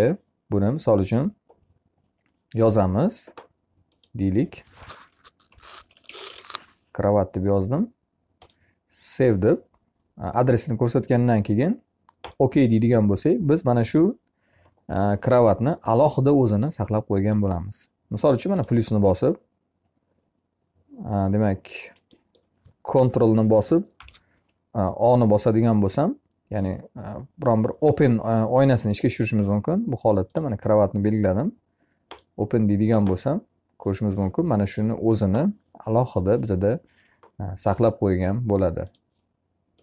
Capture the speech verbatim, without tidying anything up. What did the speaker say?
Buni misol uchun yozamiz. Deylik. Kravat deb yozdim. Save deb adresini ko'rsatgandan keyin OK deydigan bo'lsak, biz mana shu kravatni alohida o'zini saqlab qo'ygan bo'lamiz. Misol uchun mana plyusni bosib, demak, Ctrl-ni bosib, O ni bosadigan bo'lsam, ya'ni biron bir open oynasini ishga tushirishimiz mumkin. Bu holatda mana kravatni belgiladim. Open deydigan bo'lsam, ko'rishimiz mumkin. Mana shuni o'zini alohida bizada saqlab qo'ygan bo'ladi.